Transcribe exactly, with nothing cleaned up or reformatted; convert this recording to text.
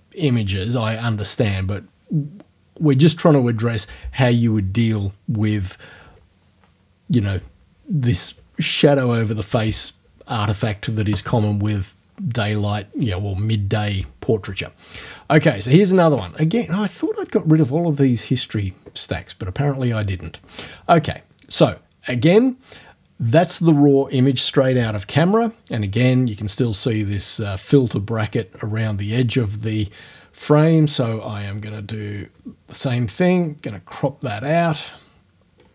images, I understand, but we're just trying to address how you would deal with, you know, this shadow over the face artifact that is common with daylight, yeah, well, midday portraiture. Okay, so here's another one. Again, I thought I'd got rid of all of these history stacks, but apparently I didn't. Okay, so again, that's the raw image straight out of camera. And again, you can still see this uh, filter bracket around the edge of the frame. So I am going to do the same thing, going to crop that out.